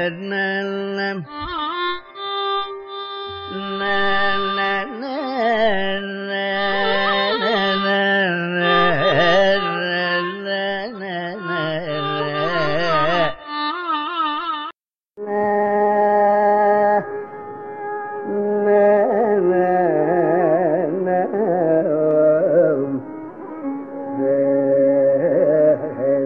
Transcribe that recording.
(no speech)